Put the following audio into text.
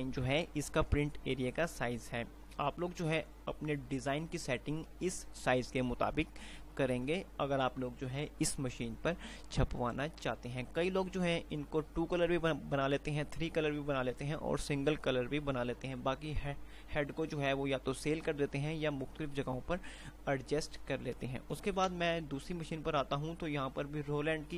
जो है इसका प्रिंट एरिया का साइज है। आप लोग जो है अपने डिज़ाइन की सेटिंग इस साइज़ के मुताबिक करेंगे अगर आप लोग जो है इस मशीन पर छपवाना चाहते हैं। कई लोग जो है इनको 2 कलर भी बना लेते हैं, 3 कलर भी बना लेते हैं और सिंगल कलर भी बना लेते हैं। बाकी हेड को जो है वो या तो सेल कर देते हैं या मुख्तलिफ जगहों पर एडजस्ट कर लेते हैं। उसके बाद मैं दूसरी मशीन पर आता हूं तो यहाँ पर भी रोलैंड की